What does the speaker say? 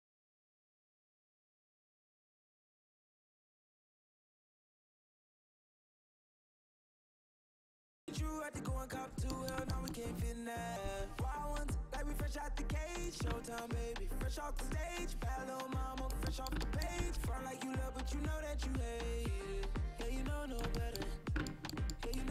You had to go and cop to hell, now we can't fit in that. Wild ones, like we fresh out the cage. Showtime, baby, fresh off the stage. Bad little mama, fresh off the page. Front like you love, but you know that you hate it. Yeah, you know no better. Yeah, you know